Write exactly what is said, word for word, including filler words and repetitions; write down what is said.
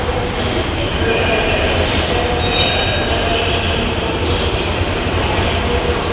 (no speech)